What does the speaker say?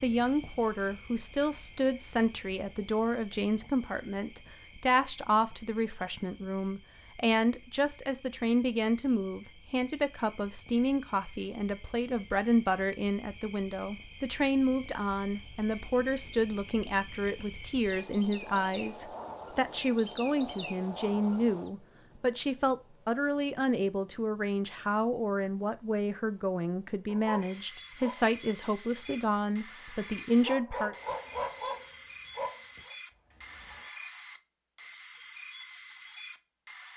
The young porter, who still stood sentry at the door of Jane's compartment, dashed off to the refreshment room, and, just as the train began to move, handed a cup of steaming coffee and a plate of bread and butter in at the window. The train moved on, and the porter stood looking after it with tears in his eyes. That she was going to him, Jane knew, but she felt utterly unable to arrange how or in what way her going could be managed. His sight is hopelessly gone, but the injured part...